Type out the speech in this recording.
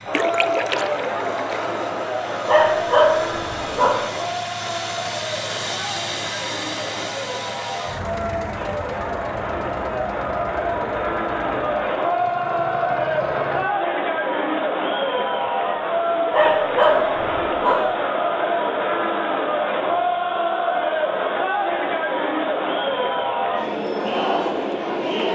(no speech)